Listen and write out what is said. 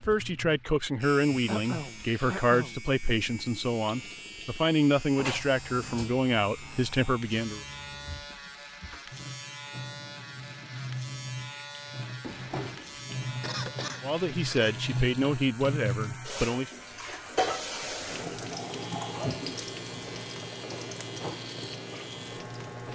First he tried coaxing her and wheedling, gave her cards to play patience and so on, but finding nothing would distract her from going out, his temper began to... All that he said, she paid no heed whatever, but only...